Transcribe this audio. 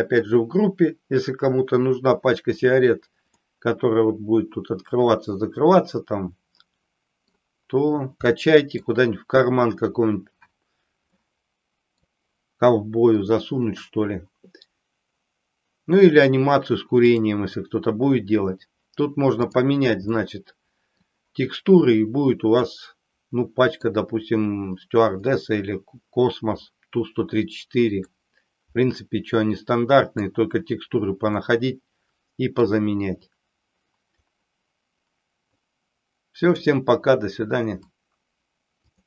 Опять же в группе, если кому-то нужна пачка сигарет, которая вот будет тут открываться, закрываться там, то качайте куда-нибудь в карман какому-нибудь ковбою засунуть, что ли. Ну или анимацию с курением, если кто-то будет делать. Тут можно поменять, значит, текстуры, и будет у вас, ну, пачка, допустим, стюардесса или космос Ту-134. В принципе, что они стандартные, только текстуры понаходить и позаменять. Все, всем пока, до свидания.